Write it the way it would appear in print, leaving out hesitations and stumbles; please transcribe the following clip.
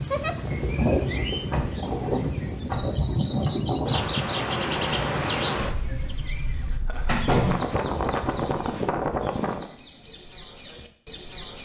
(no speech)